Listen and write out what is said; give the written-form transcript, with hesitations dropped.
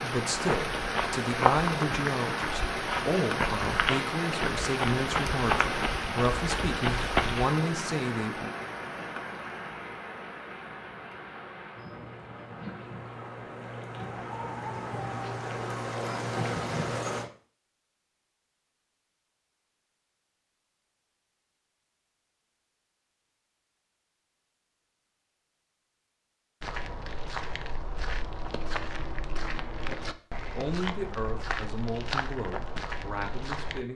But still, to the eye of the geologist, all our acorns or sedimentary origin. Roughly speaking, one may say they only the Earth as a molten globe, rapidly spinning